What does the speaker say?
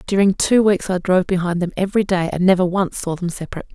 During 2 weeks I drove behind them every day and never once saw them separate.